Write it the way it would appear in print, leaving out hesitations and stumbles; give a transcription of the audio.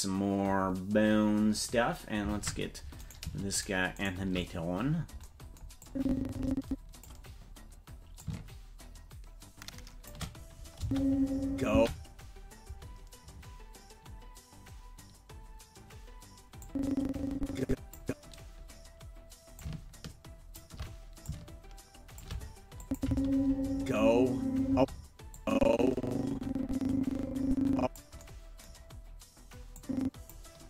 some more bone stuff, and let's get this guy Animaton. Go. Go. Oh. Oh.